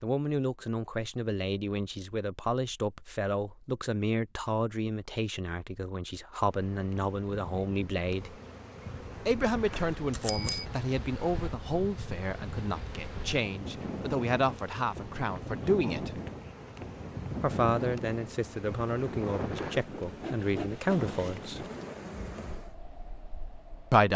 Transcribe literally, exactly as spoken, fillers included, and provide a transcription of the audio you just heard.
The woman who looks an unquestionable lady when she's with a polished up fellow looks a mere tawdry imitation article when she's hobbing and nobbing with a homely blade. Abraham returned to inform us that he had been over the whole fair and could not get change, though he had offered half a crown for doing it. Her father then insisted upon her looking over his cheque-book and reading the counterfoils. Cried